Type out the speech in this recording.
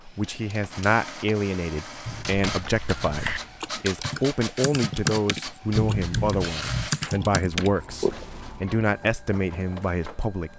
which he has not alienated and objectified, is open only to those who know him otherwise than by his works, and do not estimate him by his public